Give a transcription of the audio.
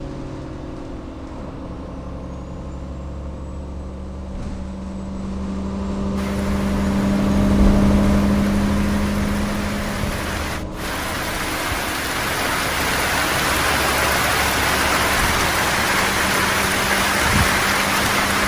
(no speech)